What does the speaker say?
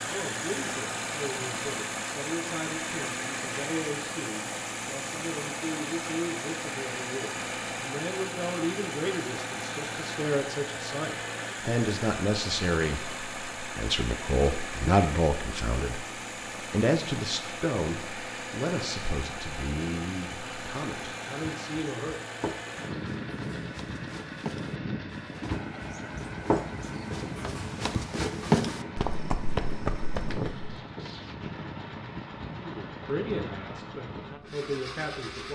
And is not necessary, answered McColl, not at all confounded. And as to the stone, let us suppose it to be comet. Haven't seen or heard. Pretty announced, but hoping the captain's